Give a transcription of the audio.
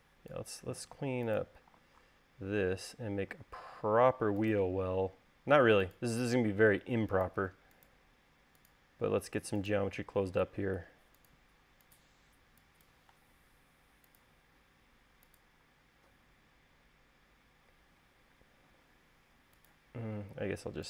Yeah, let's clean up this and make a proper wheel well. Not really. This is going to be very improper. But let's get some geometry closed up here. I guess I'll just